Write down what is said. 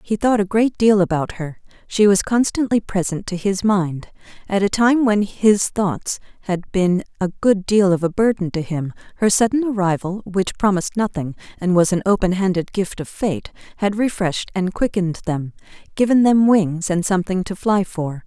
He thought a great deal about her. She was constantly present to his mind, at a time when his thoughts had been a good deal of a burden to him. Her sudden arrival, which promised nothing, and was an open-handed gift of fate, had refreshed and quickened them, given them wings and something to fly for.